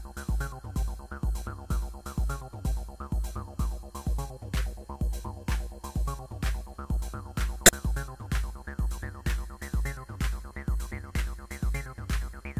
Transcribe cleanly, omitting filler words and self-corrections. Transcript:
(no speech)